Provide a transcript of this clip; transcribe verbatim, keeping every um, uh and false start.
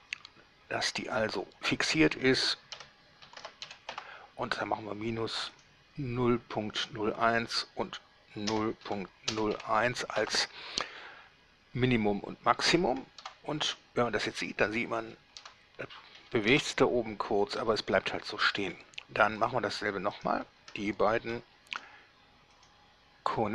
dass die also fixiert ist. Und dann machen wir minus null Punkt null eins und null Punkt null eins als Minimum und Maximum. Und wenn man das jetzt sieht, dann sieht man, das bewegt es da oben kurz, aber es bleibt halt so stehen. Dann machen wir dasselbe nochmal. Die beiden Koordinaten